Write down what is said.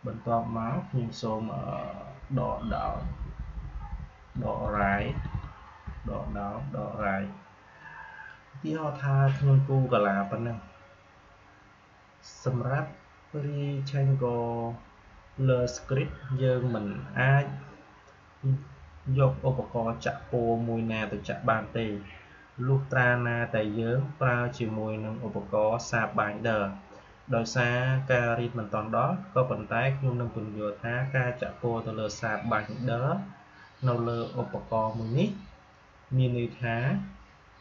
បន្ទាប់មកខ្ញុំសូមដកដោនដក right ដកដោនដក right ទីហោថាខ្ញុំគូកាឡាប៉ុណ្ណឹងសម្រាប់ rectangular script យើងមិនអាចយកឧបករណ៍ចាក់ពណ៌មួយណាទៅចាក់បានទេលុះត្រាណាតែយើងប្រើជាមួយនឹងឧបករណ៍ Subbinder ដោយសារការរៀនមិនតាន់ដល់ក៏ប៉ុន្តែខ្ញុំនឹងពន្យល់ថាការចាក់ពណ៌ទៅលើ Subbinder នៅលើឧបករណ៍មួយនេះមានន័យថា